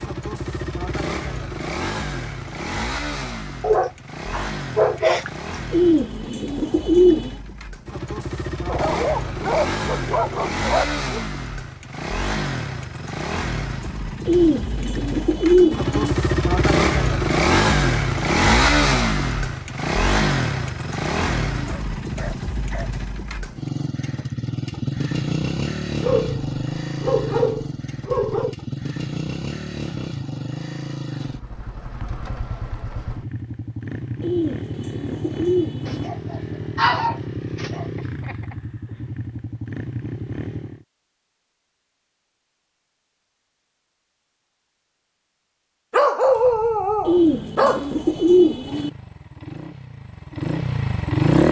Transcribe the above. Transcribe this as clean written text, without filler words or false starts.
(no speech)